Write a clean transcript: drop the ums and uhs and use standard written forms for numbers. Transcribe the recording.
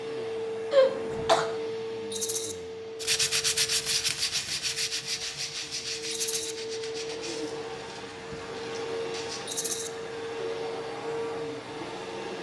(no speech)